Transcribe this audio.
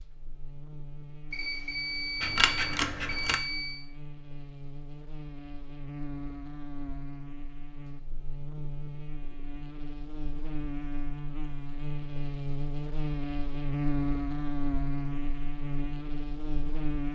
(no speech)